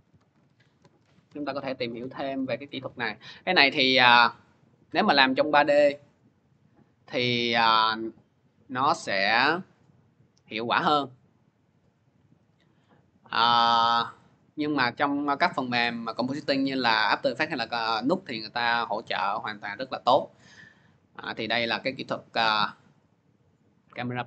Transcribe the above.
Chúng ta có thể tìm hiểu thêm về cái kỹ thuật này. Cái này thì nếu mà làm trong 3D thì nó sẽ hiệu quả hơn. Nhưng mà trong các phần mềm mà compositing như là After Effects hay là Nuke thì người ta hỗ trợ hoàn toàn rất là tốt. Thì đây là cái kỹ thuật camera